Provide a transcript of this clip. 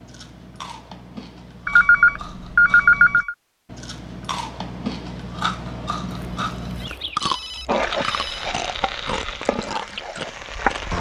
(no speech)